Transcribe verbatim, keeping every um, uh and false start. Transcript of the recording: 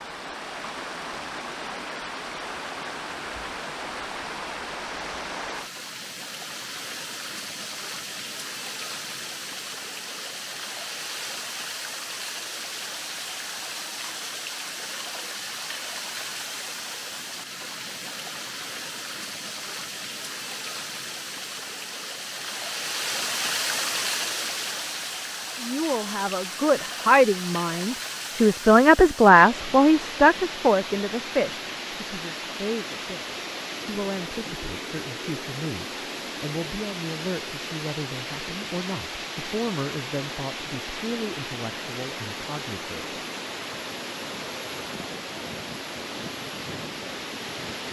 You will have a good hiding mind. She was filling up his glass while he stuck his fork into the fish, which is his favorite dish. He will anticipate certain future moves, and will be on the alert to see whether they happen or not. The former is then thought to be purely intellectual and cognitive.